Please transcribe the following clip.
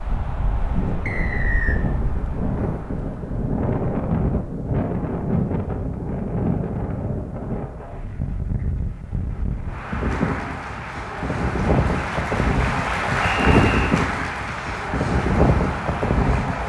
(no speech)